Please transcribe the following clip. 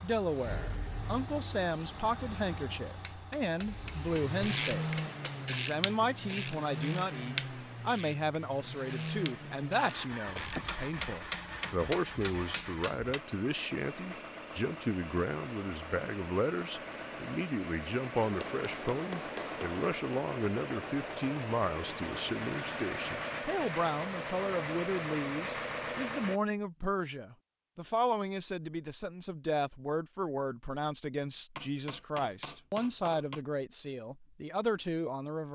Delaware, Uncle Sam's pocket handkerchief, and blue hen steak. Examine my teeth when I do not eat. I may have an ulcerated tooth, and that, you know, is painful. The horseman was to ride up to this shanty, jump to the ground with his bag of letters, immediately jump on the fresh pony, and rush along another 15 miles to a similar station. Pale brown, the color of withered leaves, is the morning of Persia. The following is said to be the sentence of death, word for word, pronounced against Jesus Christ. One side of the Great Seal, the other two on the reverse.